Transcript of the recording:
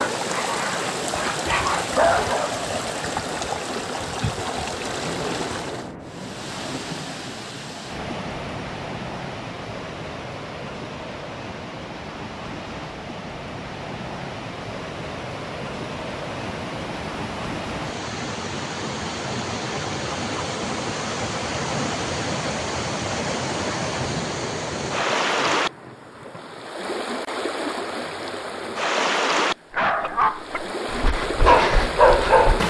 (no speech)